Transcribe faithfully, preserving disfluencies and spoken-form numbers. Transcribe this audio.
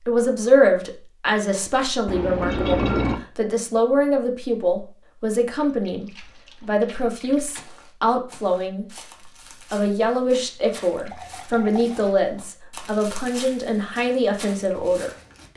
It was observed as especially remarkable that this lowering of the pupil was accompanied by the profuse outflowing of a yellowish ichor from beneath the lids, of a pungent and highly offensive odor.